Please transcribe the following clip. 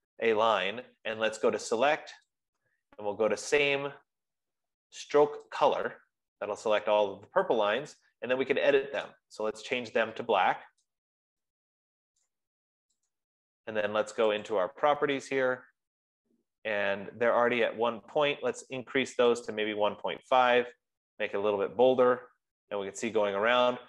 a line, and let's go to select, and we'll go to same stroke color. That'll select all of the purple lines, and then we can edit them. So let's change them to black. And then let's go into our properties here, and they're already at 1 point. Let's increase those to maybe 1.5, make it a little bit bolder, and we can see going around.